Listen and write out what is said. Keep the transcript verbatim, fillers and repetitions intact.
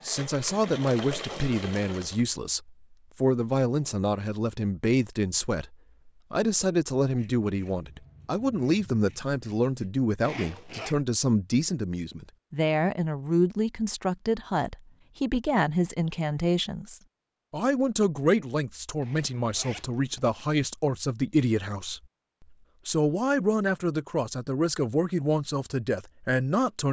since I saw that my wish to pity the man was useless, for the violin sonata had left him bathed in sweat, I decided to let him do what he wanted. I wouldn't leave them the time to learn to do without me, to turn to some decent amusement. There, in a rudely constructed hut, he began his incantations. I went to great lengths tormenting myself to reach the highest arts of the idiot house. So why run after the cross at the risk of working oneself to death and not turn